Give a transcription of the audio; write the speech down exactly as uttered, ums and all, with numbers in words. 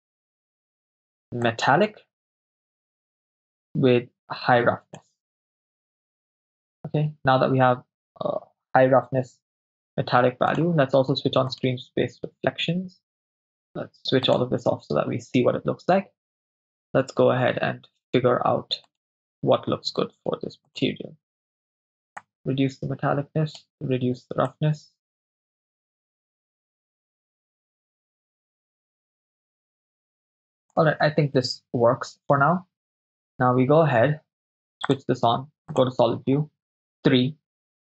metallic with high roughness. Okay, now that we have uh, high roughness metallic value, let's also switch on screen space reflections. Let's switch all of this off so that we see what it looks like. Let's go ahead and figure out what looks good for this material. Reduce the metallicness, reduce the roughness. All right, I think this works for now. Now we go ahead, switch this on, go to solid view, three,